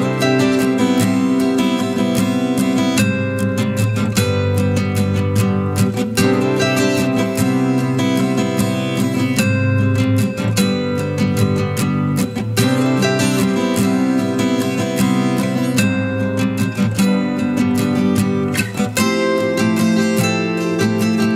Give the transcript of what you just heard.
(no speech)